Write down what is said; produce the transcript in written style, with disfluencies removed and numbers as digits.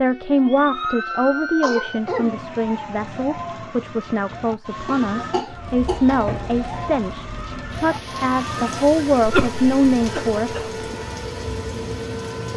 There came wafted over the ocean from the strange vessel, which was now close upon us, a smell, a stench, such as the whole world has no name for,